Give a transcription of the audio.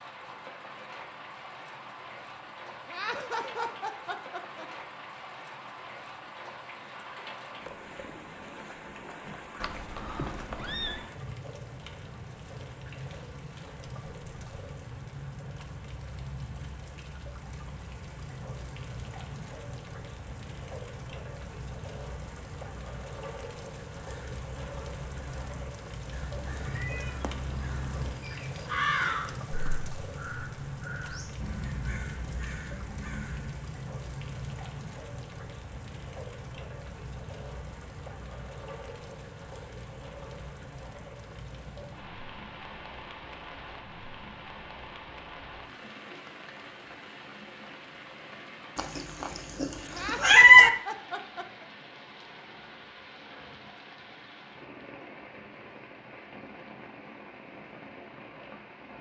(no speech)